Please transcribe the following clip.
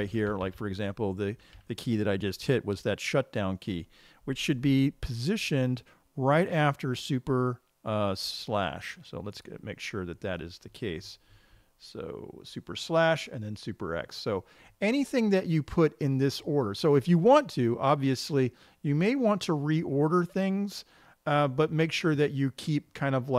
here, like for example, the key that I just hit was that shutdown key, which should be positioned right after super slash. So let's make sure that that is the case. So super slash and then super X. So anything that you put in this order. So if you want to, obviously, you may want to reorder things, but make sure that you keep kind of like